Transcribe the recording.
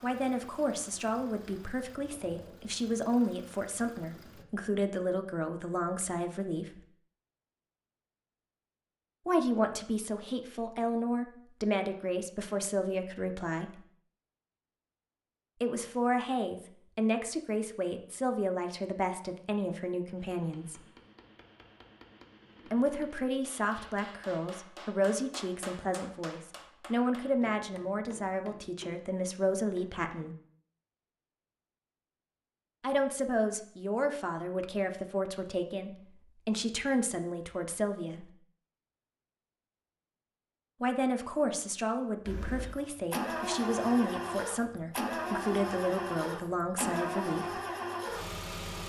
Why then, of course, Estralla would be perfectly safe if she was only at Fort Sumter, concluded the little girl with a long sigh of relief. Why do you want to be so hateful, Eleanor? Demanded Grace before Sylvia could reply. It was Flora Hayes, and next to Grace Waite, Sylvia liked her the best of any of her new companions. And with her pretty, soft black curls, her rosy cheeks and pleasant voice, no one could imagine a more desirable teacher than Miss Rosalie Patton. I don't suppose your father would care if the forts were taken, and she turned suddenly toward Sylvia. Why then, of course, Estralla would be perfectly safe if she was only at Fort Sumter, concluded the little girl with a long sigh of relief.